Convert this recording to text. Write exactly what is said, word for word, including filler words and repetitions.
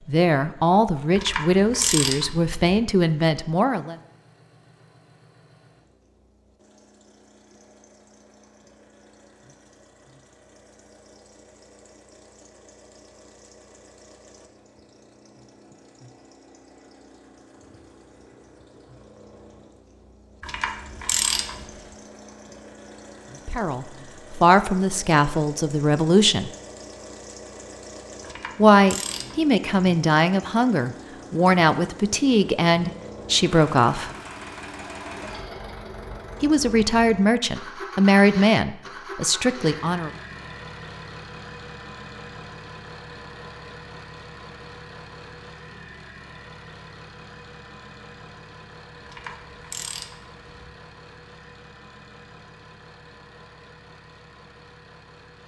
There, all the rich widow suitors were fain to invent more or less peril, far from the scaffolds of the Revolution. Why, he may come in dying of hunger, worn out with fatigue, and—" she broke off. He was a retired merchant, a married man, a strictly honorable.